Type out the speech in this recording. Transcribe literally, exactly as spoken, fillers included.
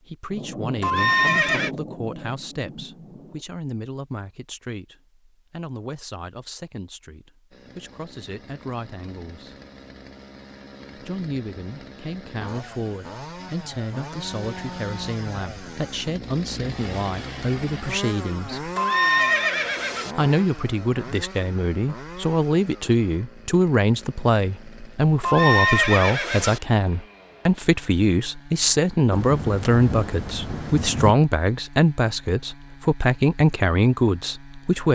He preached one evening on the top of the court house steps, which are in the middle of Market Street, and on the west side of Second Street, which crosses it at right angles. John Newbegin came calmly forward, and turned off the solitary kerosene lamp that shed uncertain light over the proceedings. "I know you're pretty good at this game, Moody, so I'll leave it to you to arrange the play, and will follow up as well as I can. And fit for use is certain number of leathern buckets, with strong bags and baskets for packing and carrying goods, which we're